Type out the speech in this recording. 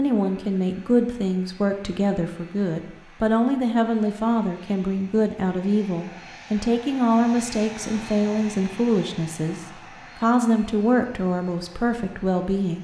Anyone can make good things work together for good, but only the Heavenly Father can bring good out of evil, and taking all our mistakes and failings and foolishnesses, cause them to work to our most perfect well-being.